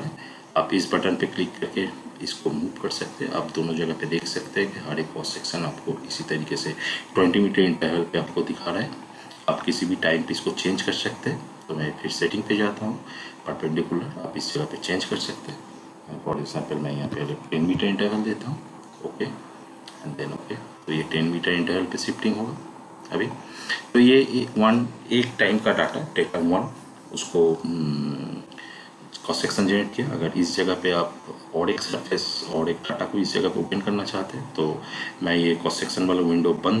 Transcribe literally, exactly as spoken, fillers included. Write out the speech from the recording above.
आप इस बटन पे क्लिक करके इसको मूव कर सकते हैं। आप दोनों जगह पे देख सकते हैं कि हर एक क्रॉस सेक्शन आपको इसी तरीके से ट्वेंटी मीटर इंटरवल पे आपको दिखा रहा है। आप किसी भी टाइम पे इसको चेंज कर सकते हैं। तो मैं फिर सेटिंग पे जाता हूँ, परपेंडिकुलर आप इस जगह पे चेंज कर सकते हैं। फॉर एग्जांपल मैं यहाँ पे टेन मीटर इंटरवल देता हूँ, ओके एंड देन ओके। तो ये टेन मीटर इंटरवल पे शिफ्टिंग होगा अभी। तो ये वन एक टाइम का डाटा टेकन वन उसको क्रॉस सेक्शन जनरेट किया। अगर इस जगह पे आप और एक सरफेस और एक डाटा को इस जगह पे ओपन करना चाहते हैं तो मैं ये क्रॉस सेक्शन वाला विंडो बंद